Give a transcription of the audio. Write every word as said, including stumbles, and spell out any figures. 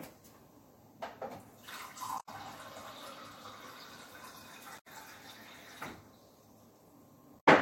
(no speech)